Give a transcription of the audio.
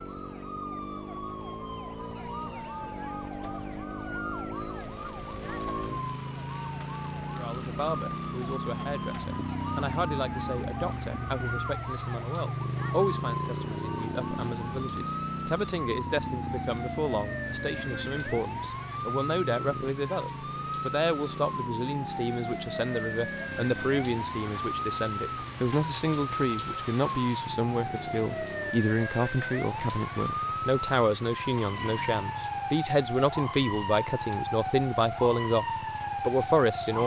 was a barber, who was also a hairdresser, and I hardly like to say a doctor, out of respect to Mr. Manuel, always finds customers in these upper Amazon villages. Tabatinga is destined to become, before long, a station of some importance, that will no doubt rapidly develop, for there will stop the Brazilian steamers which ascend the river, and the Peruvian steamers which descend it. There was not a single tree which could not be used for some work of skill, either in carpentry or cabinet work. No towers, no chignons, no shams. These heads were not enfeebled by cuttings, nor thinned by fallings off, but were forests in all